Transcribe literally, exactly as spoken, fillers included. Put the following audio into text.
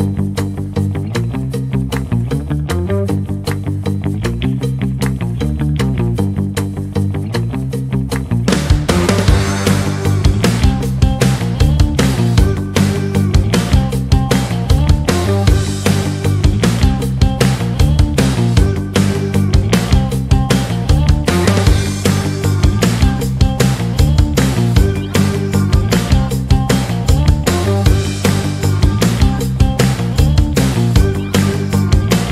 (no speech)